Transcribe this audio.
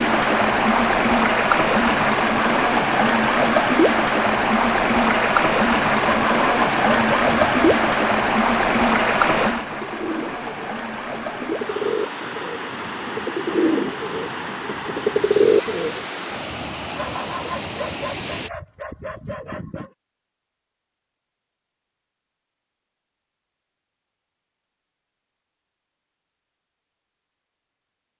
(no speech)